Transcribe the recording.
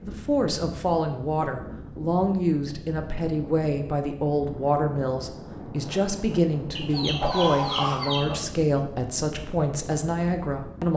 The force of falling water, long used in a petty way by the old water mills, is just beginning to be employed on a large scale at such points as Niagara.